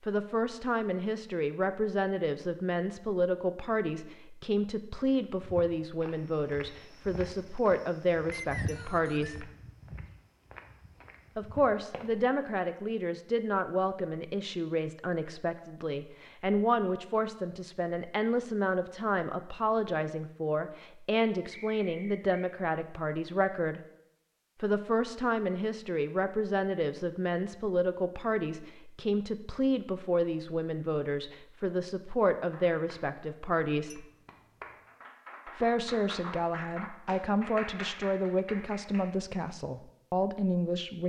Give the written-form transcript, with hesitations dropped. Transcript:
For the first time in history, representatives of men's political parties came to plead before these women voters for the support of their respective parties. Of course, the Democratic leaders did not welcome an issue raised unexpectedly, and one which forced them to spend an endless amount of time apologizing for and explaining the Democratic Party's record. For the first time in history, representatives of men's political parties came to plead before these women voters for the support of their respective parties. "Fair sir," said Galahad, "I come for to destroy the wicked custom of this castle, called in English